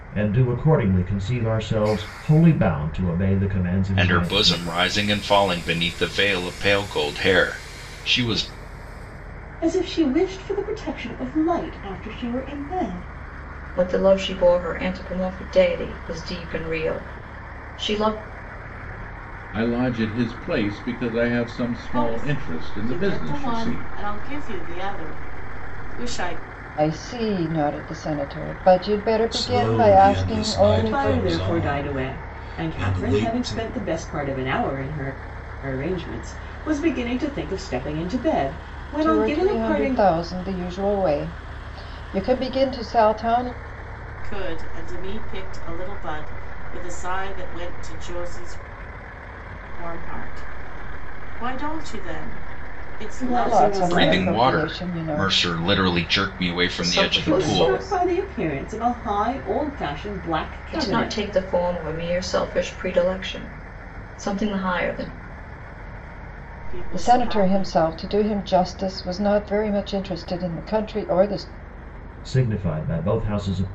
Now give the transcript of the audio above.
and do accordingly conceive ourselves wholly bound to obey the commands of His Majesty. And her bosom rising and falling beneath the veil of pale gold hair, she was as if she wished for the protection of light after she were in bed. But the love she bore her anthropomorphic deity was deep and real. She loved... I lodge at his place because I have some small interest in the business, you see. And I'll give you the other. Wish I see, nodded the senator, but you'd better begin by asking only... The fire therefore died away, and Catherine, having spent the best part of an hour in her arrangements, was beginning to think of stepping into bed, when on giving a parting... 200,000 the usual way. You could begin to sell town... Could, and Demi picked a little bud, with a sigh that went to Josie's warm heart. Why don't you then? It's breathing water. You know. Mercer literally jerked me away from the edge of the pool. Struck by the appearance of a high, old-fashioned black cabinet. It did not take the form of a mere selfish predilection. Something higher than... The senator himself, to do him justice, was not very much interested in the country or the... Signified by both houses of